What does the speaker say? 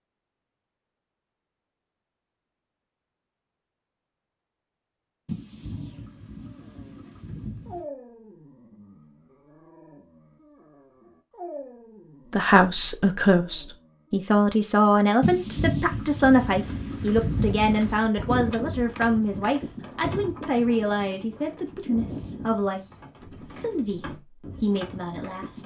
The house accursed. He thought he saw an elephant that practised on a pipe. He looked again and found it was a letter from his wife. At length I realize, he said, the bitterness of life. Sylvie, he made them out at last.